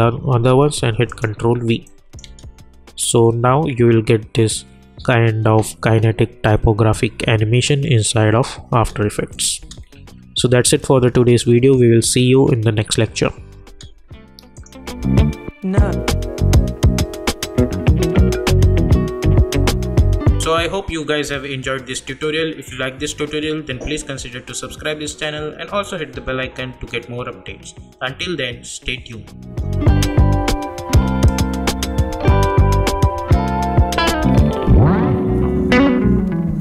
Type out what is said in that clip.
other ones and hit Ctrl V. So now you will get this kind of kinetic typographic animation inside of After Effects. So that's it for the today's video. We will see you in the next lecture. So I hope you guys have enjoyed this tutorial. If you like this tutorial, then please consider to subscribe this channel and also hit the bell icon to get more updates. Until then, stay tuned.